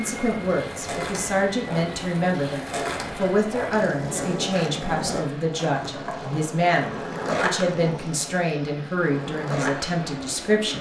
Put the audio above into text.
Consequent words, but the sergeant meant to remember them, for with their utterance a change passed over the judge, and his manner, which had been constrained and hurried during his attempted description,